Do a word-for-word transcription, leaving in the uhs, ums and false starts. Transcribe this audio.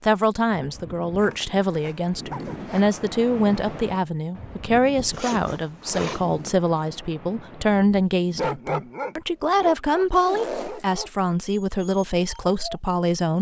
Several times the girl lurched heavily against her, and as the two went up the avenue, a curious crowd of so-called civilized people turned and gazed at them. "Aren't you glad I've come, Polly?" asked Phronsie, with her little face close to Polly's own.